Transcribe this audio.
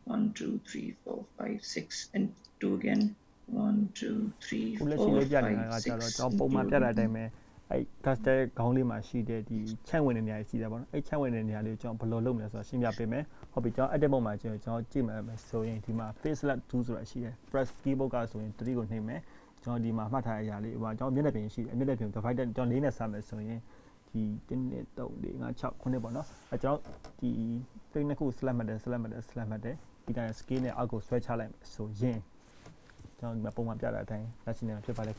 1 2 3 4 5 6 and 2 again 1 2 3 4 5 6 ကျွန်တော်ပုံမှန်ပြတဲ့အတိုင်းပဲအဲ့ caster ခေါင်းလေးမှာရှိတဲ့ဒီချန့်ဝင်တဲ့နေရာရှိတယ်ပေါ့နော်အဲ့ချန့်ဝင်တဲ့နေရာလေးကိုကျွန်တော်ဘယ်လိုလုပ်မလဲဆိုတာရှင်းပြပေးမယ်ဟုတ်ပြီကျွန်တော် edit mode မှာကျွန်တော်ကြည့်မယ်ဆိုရင်ဒီမှာ face select tool ဆိုတာရှိတယ် press keyboard ကဆိုရင်3ကိုနှိပ်မယ်ကျွန်တော်ဒီမှာမှတ်ထားတဲ့အရာလေးဟိုကျွန်တော်မျက်နှာပြင်ရှိတယ်မျက်နှာပြင် divided ကျွန်တော်4နဲ့စမယ်ဆိုရင်ဒီ1 2 3 4 5 6 9ပေါ့နော်အဲကျွန်တော်ဒီ3နှစ်ခု select မှတ်တယ်ဒီတိုင်း scale နဲ့အောက်ကိုဆွဲချလိုက်မယ်ဆိုရင်ကျွန်တော်ဒီမှာပုံမှန်ပြတဲ့အတိုင်းလက်ရှိနေမှာဖြစ်ပါလေ